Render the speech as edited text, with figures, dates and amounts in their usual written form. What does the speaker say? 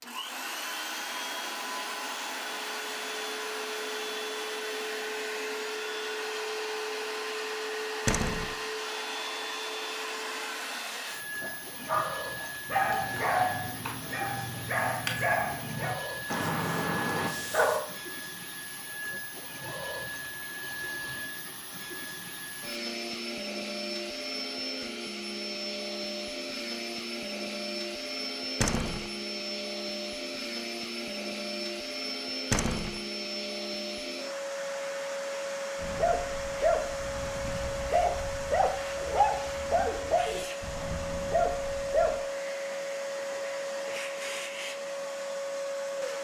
(no speech)